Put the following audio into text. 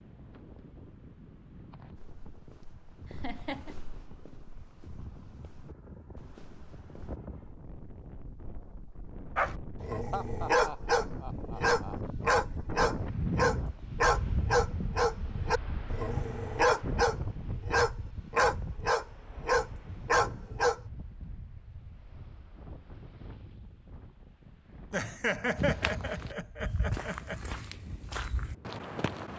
(no speech)